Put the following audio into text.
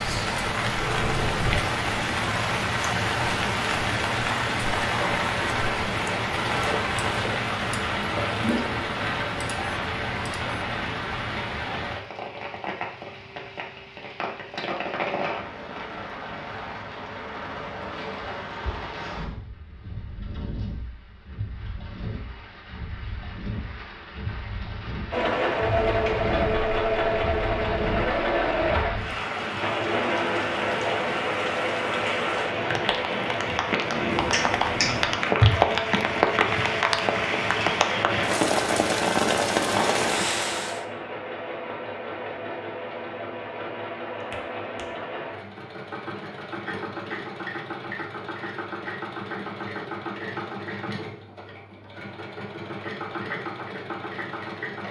(no speech)